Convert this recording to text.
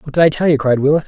"What did I tell you?" cried Willis.